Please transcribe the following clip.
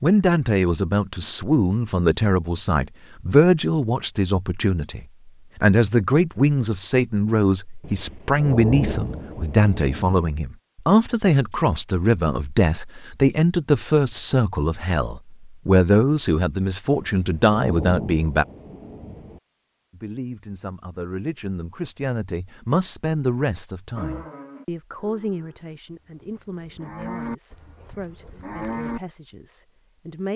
When Dante was about to swoon from the terrible sight, Virgil watched his opportunity, and as the great wings of Satan rose, he sprang beneath them, with Dante following him. After they had crossed the river of death, they entered the first circle of hell, where those who had the misfortune to die without being believed in some other religion than Christianity must spend the rest of time of causing irritation and inflammation of the eyes, throat, and ear passages, and